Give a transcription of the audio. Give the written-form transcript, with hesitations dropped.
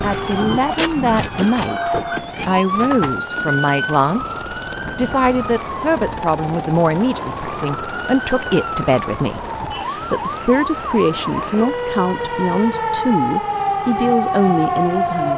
At 11 that night, I rose from my glance, decided that Herbert's problem was the more immediately pressing, and took it to bed with me. That the spirit of creation cannot count beyond 2, he deals only in alternatives.